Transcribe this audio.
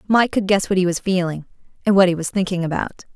Mike could guess what he was feeling and what he was thinking about.